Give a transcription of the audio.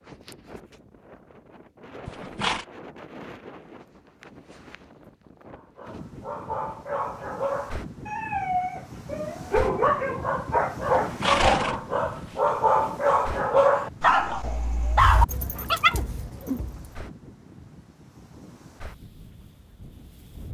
(no speech)